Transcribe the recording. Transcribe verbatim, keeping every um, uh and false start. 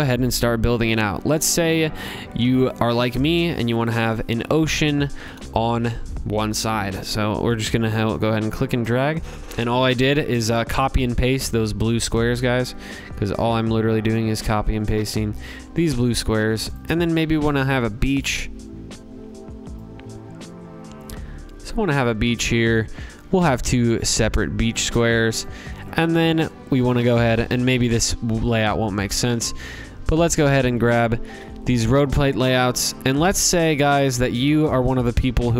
ahead and start building it out. Let's say you are like me and you want to have an ocean on one side. So we're just gonna have, go ahead and click and drag, and all I did is uh, copy and paste those blue squares, guys, because all I'm literally doing is copy and pasting these blue squares. And then maybe we want to have a beach. So I want to have a beach here. We'll have two separate beach squares, and then we want to go ahead, and maybe this layout won't make sense, but let's go ahead and grab these road plate layouts. And let's say, guys, that you are one of the people who